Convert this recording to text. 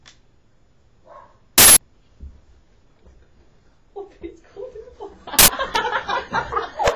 (no speech)